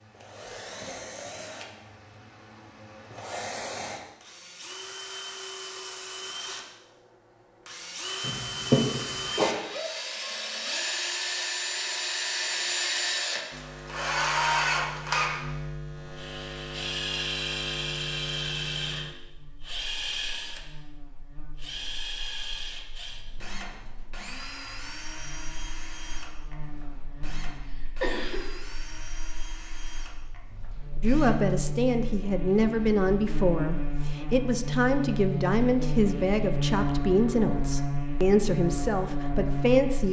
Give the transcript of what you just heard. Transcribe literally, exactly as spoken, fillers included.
Drew up at a stand he had never been on before. It was time to give Diamond his bag of chopped beans and oats. Answer himself, but fancy